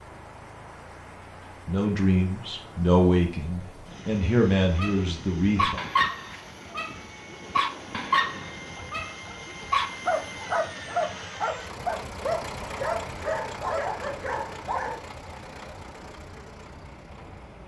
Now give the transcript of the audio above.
No dreams, no waking, and here man hears the reflex.